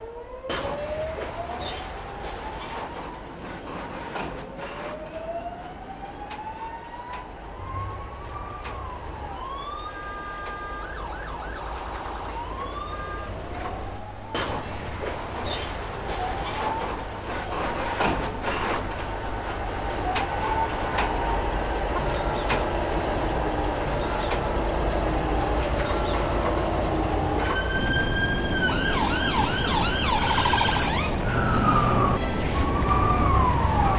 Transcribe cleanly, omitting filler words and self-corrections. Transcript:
(no speech)